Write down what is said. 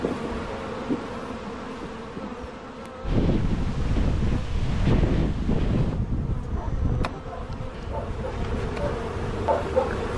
(no speech)